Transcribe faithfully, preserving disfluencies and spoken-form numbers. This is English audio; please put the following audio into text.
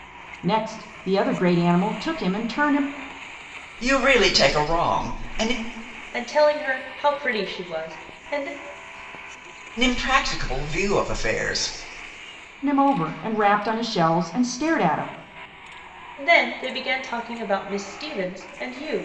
Next, the other great animal took him and turned him. You really take her wrong, and... And telling her how pretty she was, and... An impracticable view of affairs. Him over and rapped on his shelves and stared at him. Then they began talking about Miss Stevens and you.